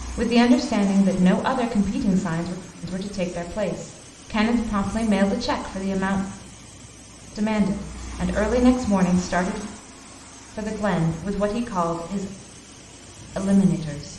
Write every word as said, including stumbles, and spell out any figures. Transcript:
with the understanding that no other competing signs were to take their place. Kenneth promptly mailed a check for the amount demanded, and early next morning started for the Glen with what he called his eliminators.